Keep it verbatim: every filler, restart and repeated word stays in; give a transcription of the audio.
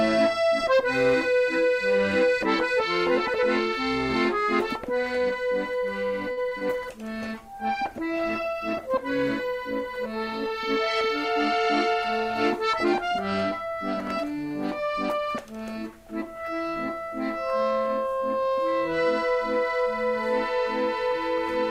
(no speech)